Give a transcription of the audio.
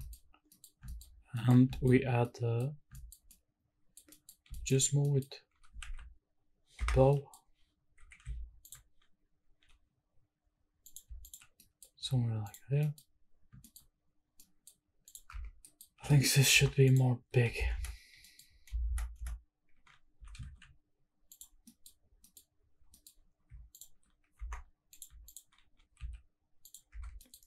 and we add just move it bow somewhere like there. I think this should be more big.